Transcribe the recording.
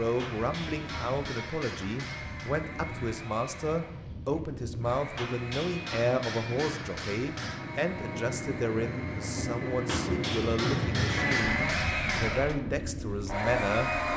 rogue rumbling out an apology went up to his master, opened his mouth with the knowing air of a horse jockey, and adjusted therein a somewhat singular looking machine in a very dexterous manner